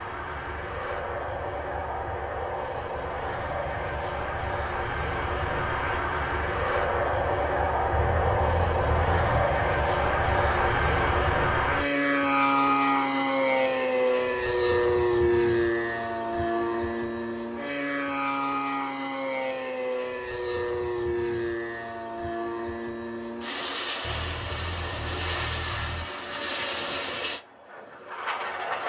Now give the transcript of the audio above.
(no speech)